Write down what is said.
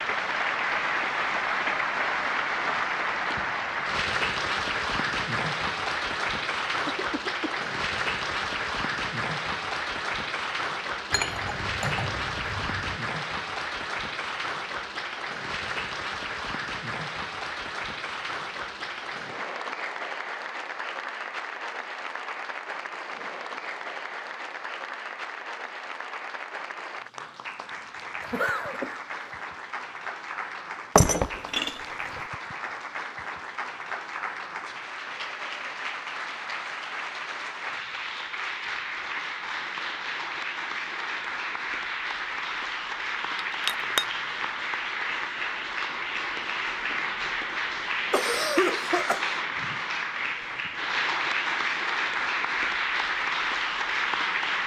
(no speech)